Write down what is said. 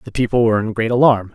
The people were in great alarm,